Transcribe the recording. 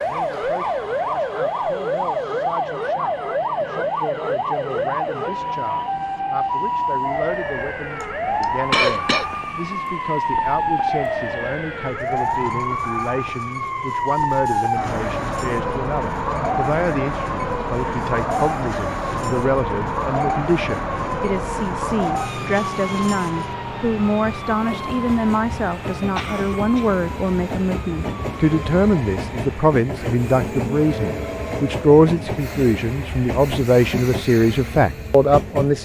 A general random discharge, after which they reloaded the weapon and began again. This is because the outward senses are only capable of dealing with the relations which one mode of limitation bears to another, for they are the instruments by which we take cognizance of the relative and the condition. It is C.C., dressed as a nun, who, more astonished even than myself, does not utter one word or make a movement. To determine this is the province of inductive reasoning, which draws its conclusions from the observation of a series of facts. Hold up on this